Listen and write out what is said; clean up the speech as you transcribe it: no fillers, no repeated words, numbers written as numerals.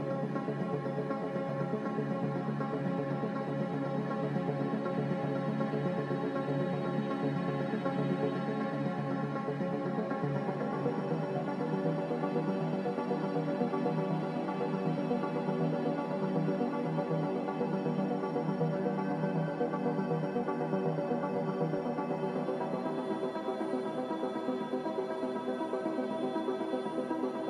(no speech)